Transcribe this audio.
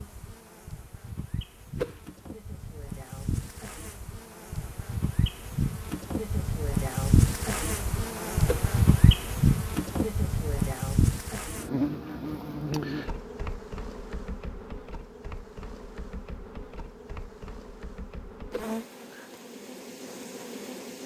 (no speech)